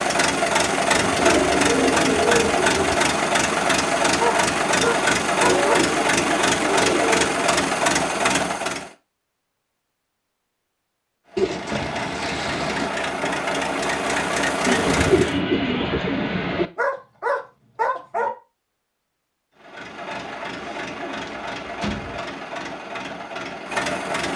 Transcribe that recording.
(no speech)